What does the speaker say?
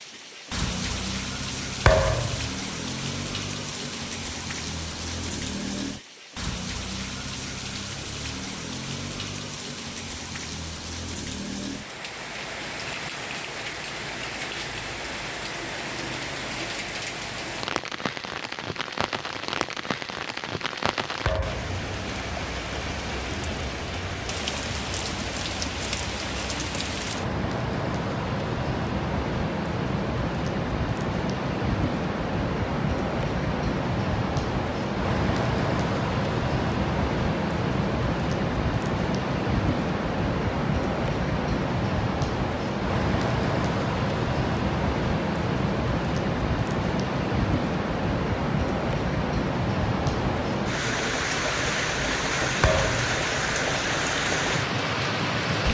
(no speech)